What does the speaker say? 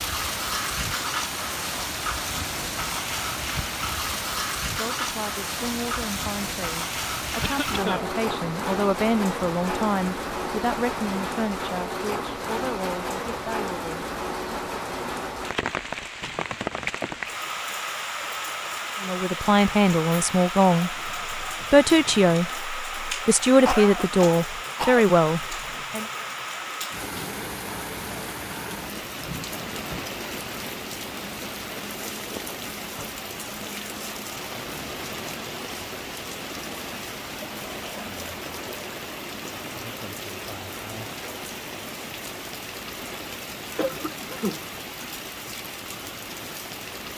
Supplied with spring water and pine trees. A comfortable habitation, although abandoned for a long time, without reckoning the furniture, which, although old, was yet valuable. With a pliant handle and a small gong. Bertuccio. The steward appeared at the door. Very well.